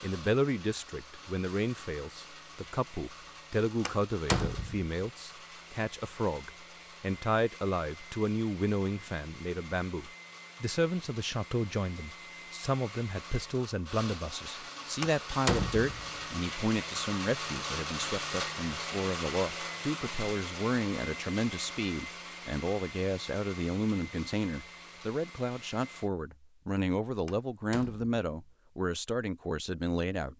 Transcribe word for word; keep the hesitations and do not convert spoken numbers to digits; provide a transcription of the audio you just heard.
In the Bellary district, when the rain fails, the Kappu, Telugu cultivator females, catch a frog and tie it alive to a new winnowing fan made of bamboo. The servants of the chateau joined them. Some of them had pistols and blunderbusses. See that pile of dirt? And he pointed to some refuse that had been swept up from the floor of the loft. Two propellers whirring at a tremendous speed, and all the gas out of the aluminum container. The Red Cloud shot forward, running over the level ground of the meadow, where a starting course had been laid out.